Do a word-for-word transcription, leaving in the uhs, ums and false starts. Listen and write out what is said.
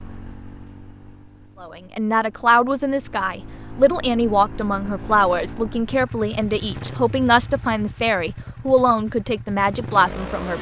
And not a cloud was in the sky. Little Annie walked among her flowers, looking carefully into each, hoping thus to find the fairy, who alone could take the magic blossom from her